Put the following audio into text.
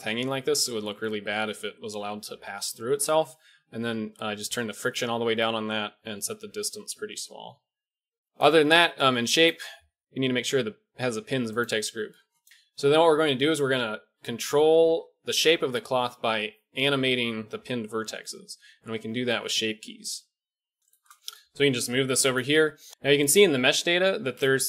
hanging like this, it would look really bad if it was allowed to pass through itself. And then just turn the friction all the way down on that and set the distance pretty small. Other than that, in shape, you need to make sure it has a pin's vertex group. So then what we're going to do is we're going to control the shape of the cloth by animating the pinned vertexes. And we can do that with shape keys. So we can just move this over here. Now you can see in the mesh data that there's